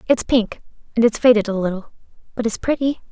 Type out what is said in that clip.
It's pink, and it's faded a little, but it's pretty.